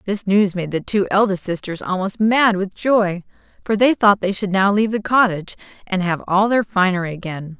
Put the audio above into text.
This news made the 2 eldest sisters almost mad with joy, for they thought they should now leave the cottage and have all their finery again.